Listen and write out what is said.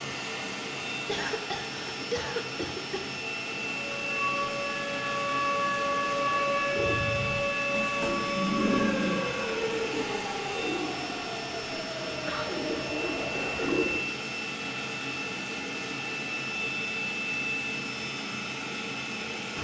(no speech)